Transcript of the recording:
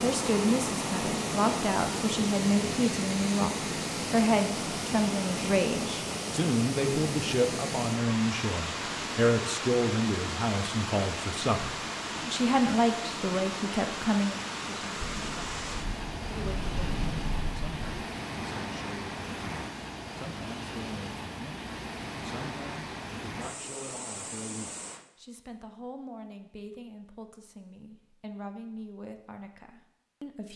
There stood Mrs. Cutter, locked out, for she had no key to the new lock, her head trembling with rage. Soon they pulled the ship up on their own shore. Eric strolled into his house and called for supper. She hadn't liked the way he kept coming. She spent the whole morning bathing and poulticing me and rubbing me with arnica.